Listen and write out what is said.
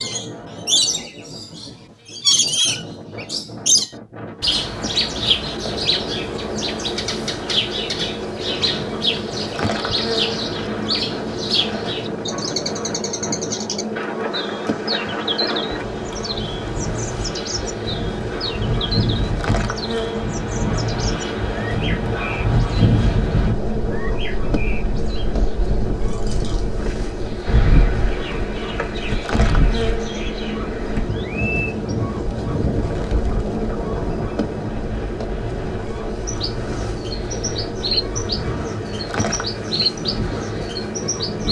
(no speech)